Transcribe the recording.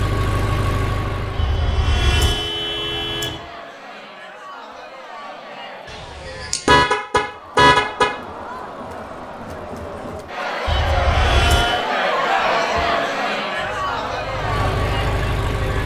(no speech)